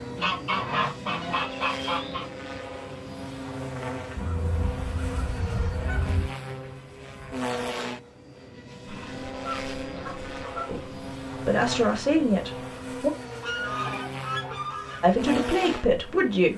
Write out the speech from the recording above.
But as to our saving it, what? Dive into the plague pit, would you?